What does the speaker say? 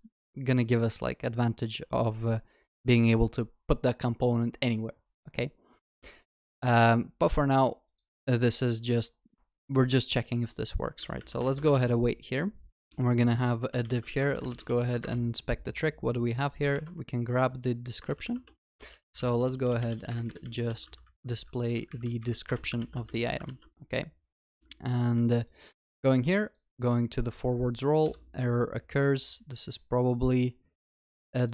gonna give us like advantage of being able to put that component anywhere. Okay, but for now, this is just, we're just checking if this works, right? So let's go ahead and wait here. And we're gonna have a div here. Let's go ahead and inspect the trick. What do we have here? We can grab the description. So let's go ahead and just display the description of the item. Okay, and going here, going to the forwards roll, error occurs. This is probably